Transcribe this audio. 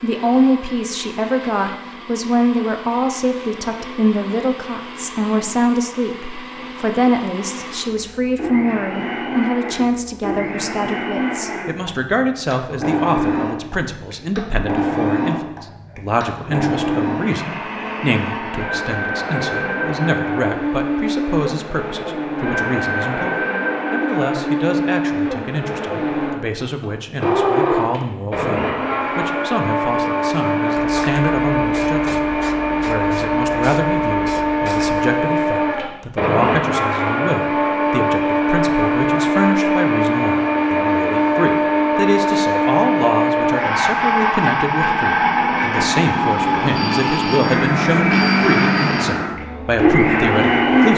The only peace she ever got was when they were all safely tucked in their little cots and were sound asleep, for then at least she was freed from worry and had a chance to gather her scattered wits. It must regard itself as the author of its principles independent of foreign influence, the logical interest of reason, namely, to extend its insight, is never direct, but presupposes purposes for which reason is employed. Nevertheless, he does actually take an interest in it, the basis of which in us we call the moral theory, which some have falsely assigned as the standard of our moral judgment, whereas it must rather be viewed as the subjective effect that the law exercises on the will, the objective principle of which is furnished by reason alone, being really free. That is to say, all laws which are inseparably connected with freedom have the same force for him as if his will had been shown to be free in itself by a proof theoretically conclusive.